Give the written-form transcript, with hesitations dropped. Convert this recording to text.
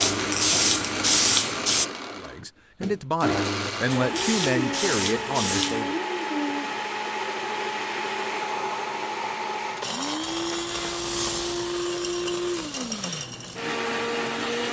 legs and its body, and let 2 men carry it on their shoulders.